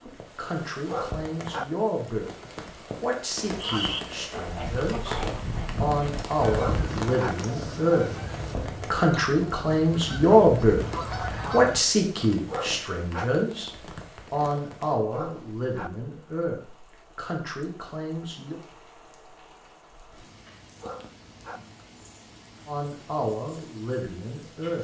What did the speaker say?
country claims your good. What seek ye, strangers, on our living earth? Country claims your birth. What seek ye, strangers, on our living earth? Country claims your on our living earth.